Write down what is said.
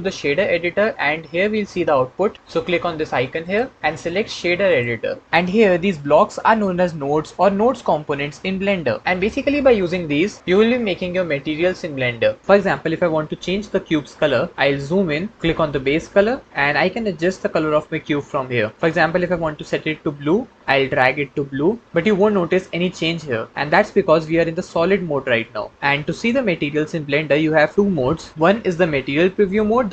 the shader editor, and here we'll see the output. So click on this icon here and select shader editor, and here these blocks are known as nodes or nodes components in Blender, and basically by using these you will be making your materials in Blender. For example, if I want to change the cube's color, I'll zoom in, click on the base color, and I can adjust the color of my cube from here. For example, if I want to set it to blue, I'll drag it to blue, but you won't notice any change here, and that's because we are in the solid mode right now. And to see the materials in Blender you have two modes. One is the material preview mode,